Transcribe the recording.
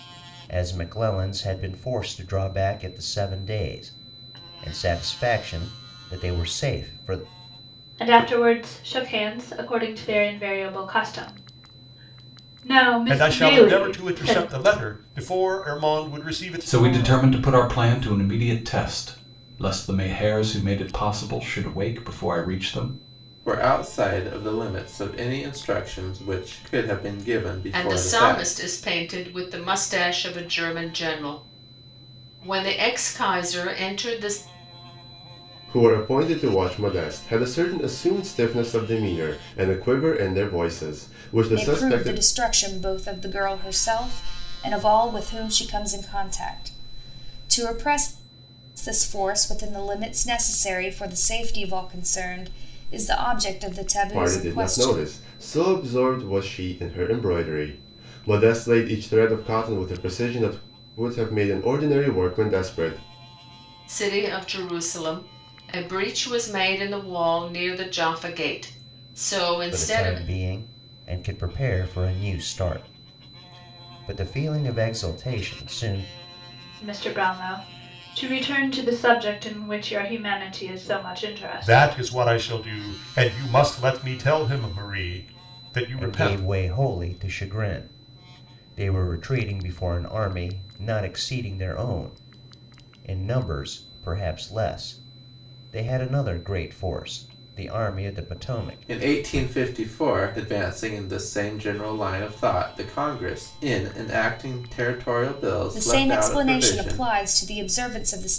as McClellan's had been forced to draw back at the 7 days, and satisfaction that they were safe and afterwards shook hands according to their invariable custom. Now, Mr. And I shall endeavor to intercept the letter before Armand would receive it. So we determined to put our plan to an immediate test, lest the Mahers who made it possible should awake before I reached them. Were outside of the limits of any instructions which could have been given before. And the psalmist is painted with the mustache of a German general. When the ex-Kaiser entered the... who were appointed to watch Modeste had a certain assumed stiffness of demeanor and a quiver in their voices, which the suspect... They proved the destruction both of the girl herself and of all with whom she comes in contact. To repress this force within the limits necessary for the safety of all concerned is the object of the taboos Marty did not notice, so absorbed was she in her embroidery. Modeste laid each thread of cotton with a precision that would have made an ordinary workman desperate. City of Jerusalem, a breach was made in the wall near the Jaffa Gate, so instead of being, and could prepare for a new start. But the feeling of exultation soon... Mr. Brownlow, to return to the subject in which your humanity is so much interested. That is what I shall do, and you must let me tell him, Marie, that you repent. Gave way wholly to chagrin. They were retreating before an army not exceeding their own. In numbers, perhaps less. They had another great force, the Army of the Potomac. In 1854, advancing in this same general line of thought, the Congress, in enacting territorial bills, the same explanation applies to the observance of the